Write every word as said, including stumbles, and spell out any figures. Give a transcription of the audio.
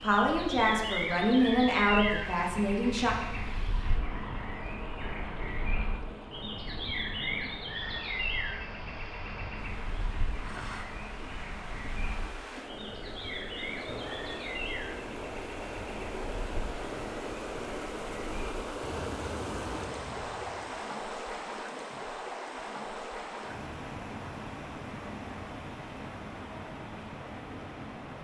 Polly and Jasper running in and out of the fascinating shop.